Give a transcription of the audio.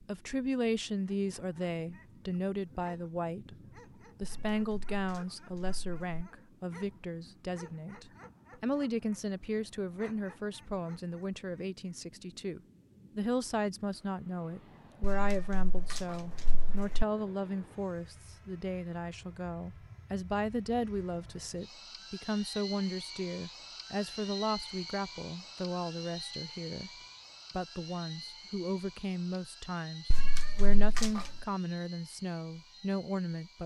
Of tribulation these are they, denoted by the white. The spangled gowns, a lesser rank, of victors designate. Emily Dickinson appears to have written her first poems in the winter of 1862. The hillsides must not know it, where I have rambled so, nor tell the loving forests the day that I shall go. As by the dead we love to sit, become so wondrous dear, as for the lost we grapple, though all the rest are here. But the ones who overcame most times wear nothing commoner than snow, no ornament but